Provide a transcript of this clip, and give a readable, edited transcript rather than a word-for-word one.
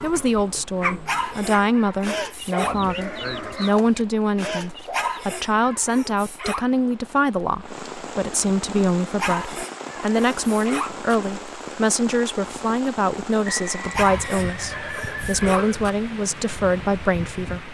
It was the old story. A dying mother, no father, no one to do anything. A child sent out to cunningly defy the law, but it seemed to be only for bread. And the next morning, early, messengers were flying about with notices of the bride's illness. Miss Morgan's wedding was deferred by brain fever.